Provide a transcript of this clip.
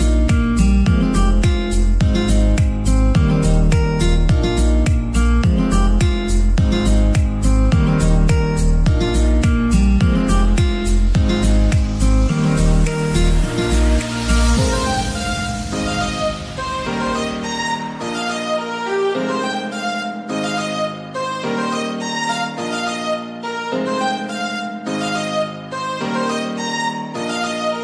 (no speech)